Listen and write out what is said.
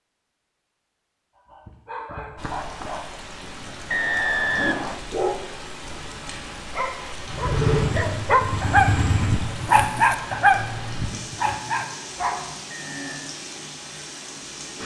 (no speech)